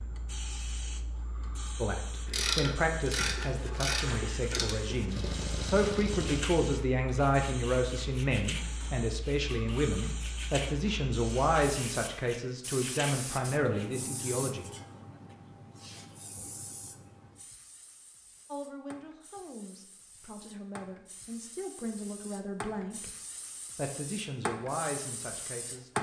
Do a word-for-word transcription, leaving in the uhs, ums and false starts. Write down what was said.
Full act. When practice has the customary sexual regime, so frequently causes the anxiety neurosis in men, and especially in women, that physicians are wise in such cases to examine primarily this etiology. Oliver Wendell Holmes, prompted her mother, and still Brenda looked rather blank. That physicians are wise in such cases